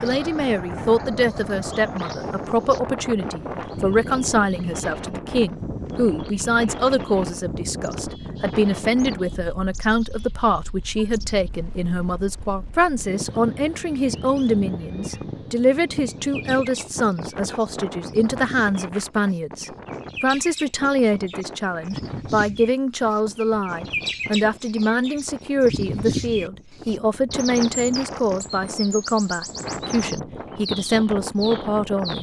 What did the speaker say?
Lady Mary thought the death of her stepmother a proper opportunity for reconciling herself to the king, who, besides other causes of disgust, had been offended with her on account of the part which she had taken in her mother's quarrel. Francis, on entering his own dominions, delivered his 2 eldest sons as hostages into the hands of the Spaniards. Francis retaliated this challenge by giving Charles the lie, and after demanding security of the field, he offered to maintain his cause by single combat. He could assemble a small part only.